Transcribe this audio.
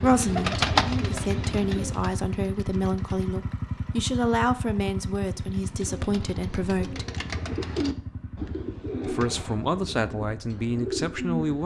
"Rosamond," he said, turning his eyes on her with a melancholy look, "you should allow for a man's words when he is disappointed and provoked." First from other satellites and being exceptionally